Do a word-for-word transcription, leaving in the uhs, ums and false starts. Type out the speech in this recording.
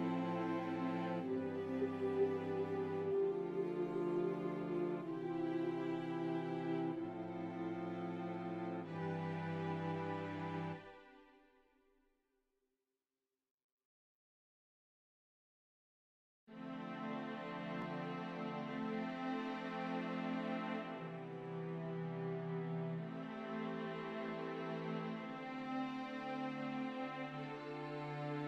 (no speech)